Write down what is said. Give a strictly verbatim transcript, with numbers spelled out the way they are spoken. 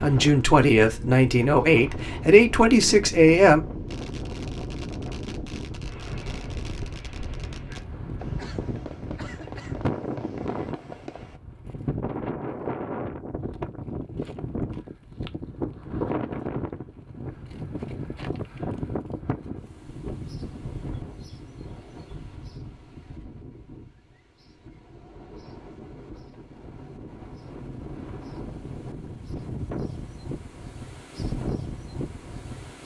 On June twentieth, nineteen oh eight, at eight twenty-six a m,